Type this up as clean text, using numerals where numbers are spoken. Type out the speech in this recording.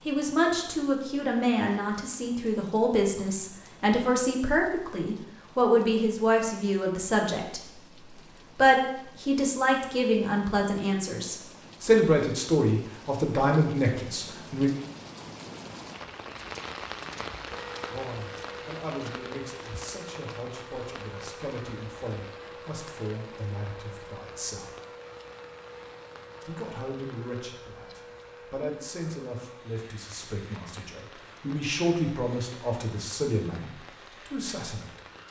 He was much too acute a man not to see through the whole business, and to foresee perfectly what would be his wife's view of the subject. But he disliked giving unpleasant answers. Celebrated story of the diamond necklace. And others being mixed in such a hodgepodge of rascality and folly must form a narrative by itself. He got home in rich plight, but had sense enough left to suspect Master Joe, whom he shortly promised, after the Cillian manner, to assassinate.